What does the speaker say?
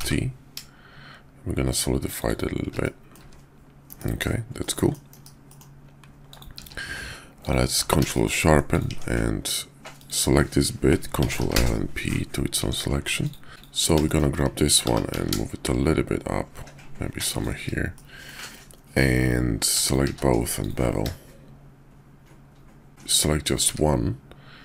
T. We're gonna solidify it a little bit. Okay, that's cool. Let's Control Sharpen and select this bit, Control L and P to its own selection. So we're gonna grab this one and move it a little bit up, maybe somewhere here, and select both and bevel. Select just one